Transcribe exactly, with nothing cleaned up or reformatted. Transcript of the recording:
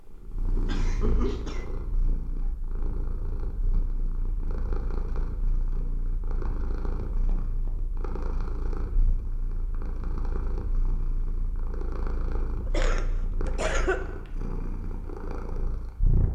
(no speech)